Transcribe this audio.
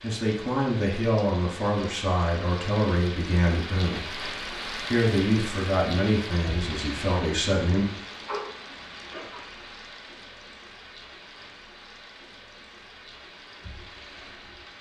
As they climbed the hill on the farther side, artillery began to boom. Here the youth forgot many things as he felt a sudden